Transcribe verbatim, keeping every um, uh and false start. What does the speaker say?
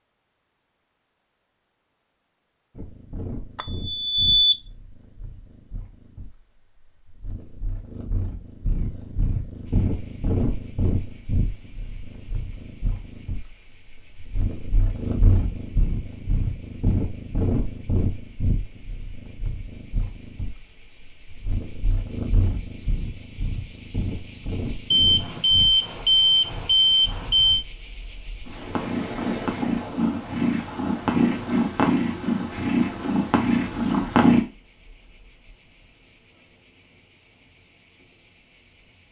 (no speech)